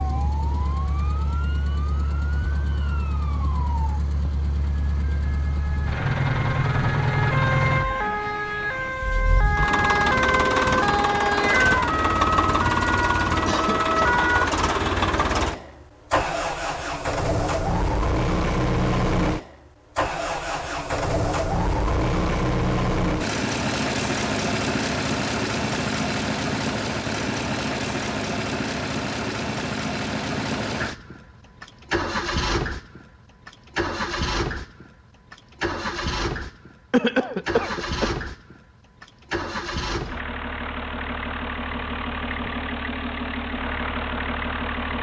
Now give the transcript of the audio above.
(no speech)